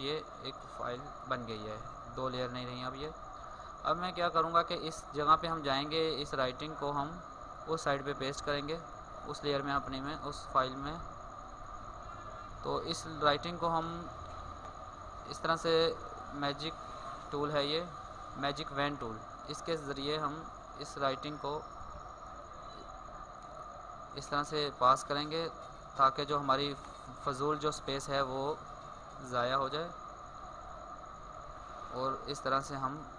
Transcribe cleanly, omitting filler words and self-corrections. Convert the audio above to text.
ये एक फ़ाइल बन गई है, 2 लेयर नहीं रही अब ये। अब मैं क्या करूँगा कि इस जगह पे हम जाएंगे, इस राइटिंग को हम उस साइड पे पेस्ट करेंगे, उस लेयर में अपनी में, उस फाइल में। तो इस राइटिंग को हम इस तरह से, मैजिक टूल है ये, मैजिक वैन टूल, इसके ज़रिए हम इस राइटिंग को इस तरह से पास करेंगे ताकि जो हमारी फजूल जो स्पेस है वो ज़ाया हो जाए। और इस तरह से हम